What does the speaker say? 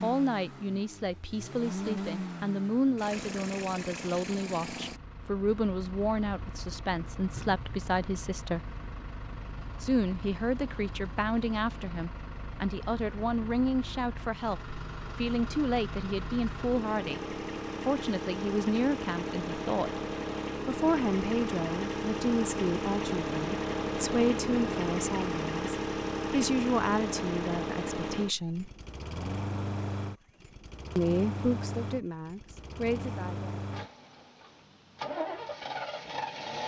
All night, Eunice lay peacefully sleeping, and the moon lighted on Owanda's lonely watch, for Reuben was worn out with suspense and slept beside his sister. Soon he heard the creature bounding after him, and he uttered one ringing shout for help, feeling too late that he had been foolhardy. Fortunately, he was nearer camp than he thought. Before him, Pedro, lifting his feet alternately, swayed to and fro sideways, his usual attitude of expectation. Fuchs looked at Max, raised his eyebrows.